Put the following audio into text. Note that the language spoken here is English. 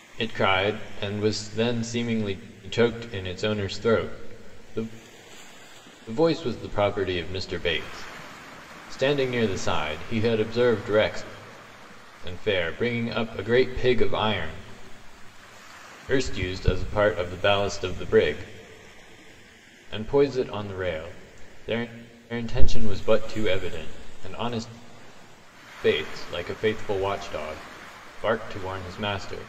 It cried, and was then seemingly choked in its owner's throat. The voice was the property of Mr. Bates. Standing near the side, he had observed Rex and Fair bringing up a great pig of iron, erst used as a part of the ballast of the brig, and poised it on the rail. Their intention was but too evident, and honest Bates, like a faithful watchdog, barked to warn his master.